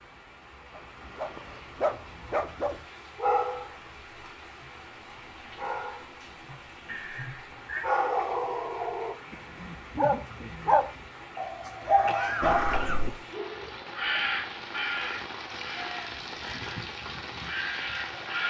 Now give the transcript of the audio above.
(no speech)